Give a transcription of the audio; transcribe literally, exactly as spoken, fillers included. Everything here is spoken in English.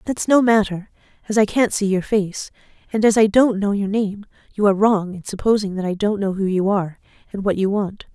That's no matter, as I can't see your face, and as I don't know your name, you are wrong in supposing that I don't know who you are and what you want.